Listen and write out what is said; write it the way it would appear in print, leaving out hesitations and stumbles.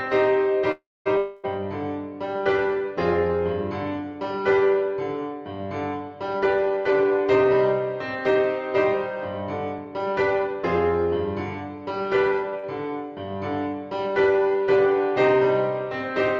(no speech)